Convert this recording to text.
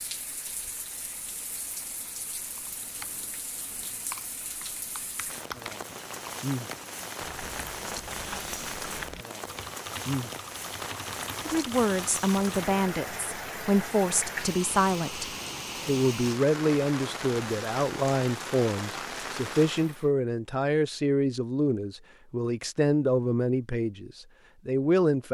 Words among the bandits when forced to be silent. It will be readily understood that outline forms sufficient for an entire series of lunas will extend over many pages. They will, in fact,